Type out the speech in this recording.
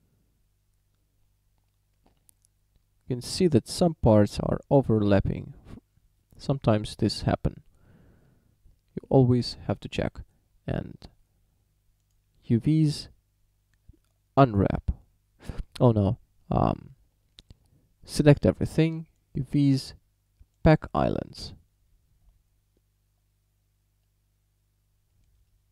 You can see that some parts are overlapping. Sometimes this happens. You always have to check. And UVs, unwrap. Oh no. Select everything. UVs, pack islands.